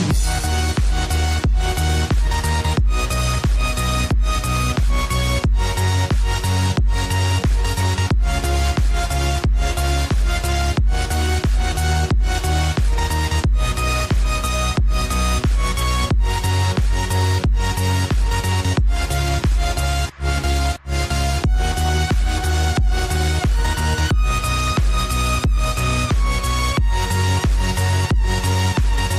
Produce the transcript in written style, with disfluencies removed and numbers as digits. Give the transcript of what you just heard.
(no speech)